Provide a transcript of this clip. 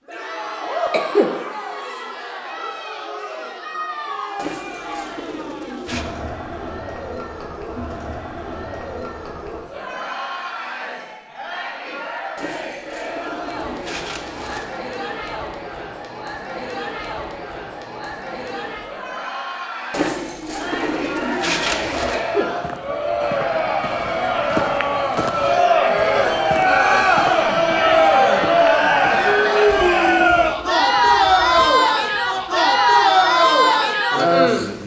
(no speech)